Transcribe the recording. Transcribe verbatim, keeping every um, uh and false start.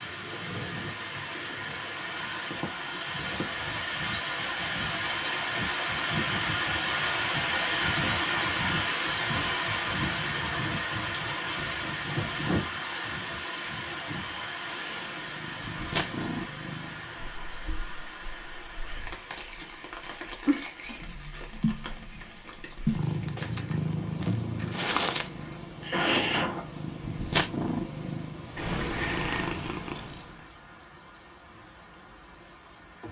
(no speech)